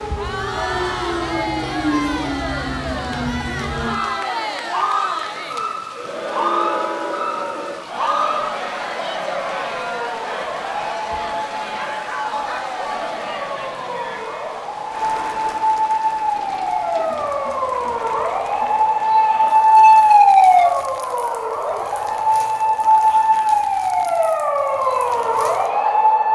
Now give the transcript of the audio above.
(no speech)